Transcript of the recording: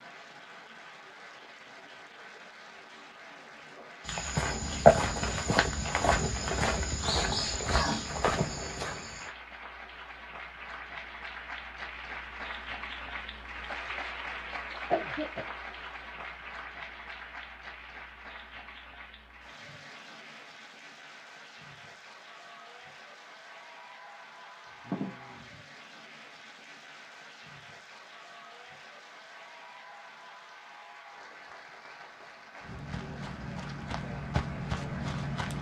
(no speech)